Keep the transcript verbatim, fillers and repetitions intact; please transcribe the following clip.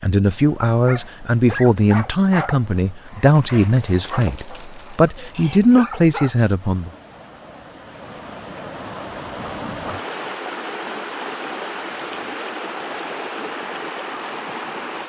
and in a few hours, and before the entire company, Doughty met his fate. But he did not place his head upon the